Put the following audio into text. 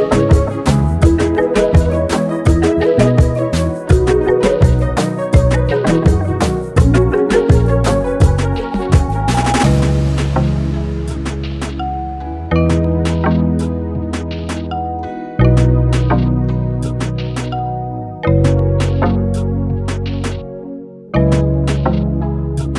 (no speech)